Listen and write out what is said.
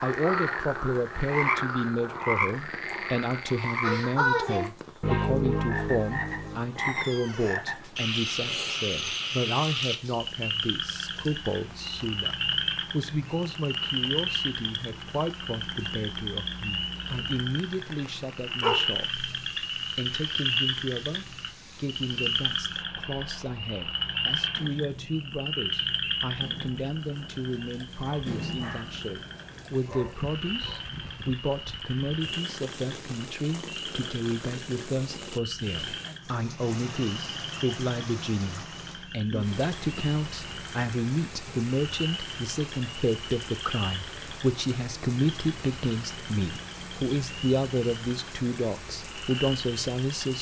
I ordered proper apparel to be made for her, and after having married her, according to form, I took her on board and we set sail. But I have not had this scruple sooner. It was because my curiosity had quite got the better of me. I immediately shut up my shop, and taking him together, gave him the best clothes I had. As to your 2 brothers, I have condemned them to remain pariahs in that ship. With their produce, we bought commodities of that country to carry back with us for sale. I own it is, replied the genie, and on that account I remit the merchant the 2nd part of the crime which he has committed against me. Who is the other of these 2 dogs, who also solicits